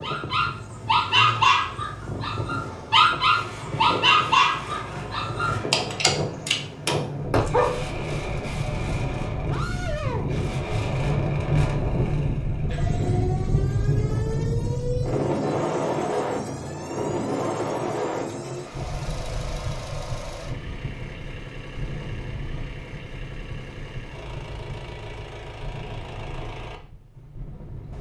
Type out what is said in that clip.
(no speech)